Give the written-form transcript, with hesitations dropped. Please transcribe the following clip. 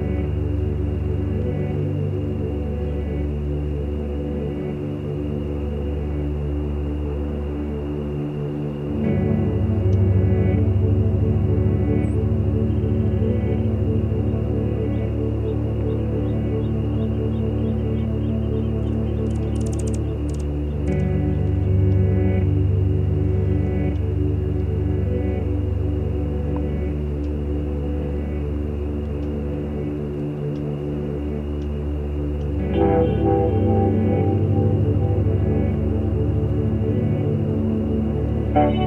(no speech)